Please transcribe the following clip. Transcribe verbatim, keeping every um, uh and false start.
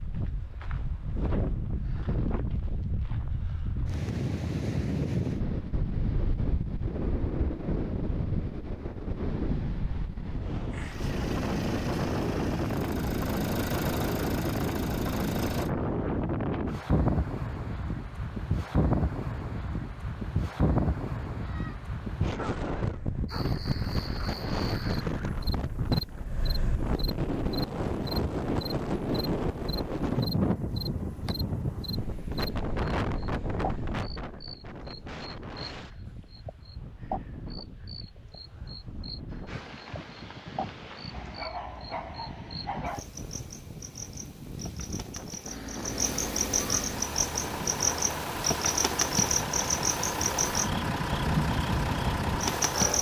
(no speech)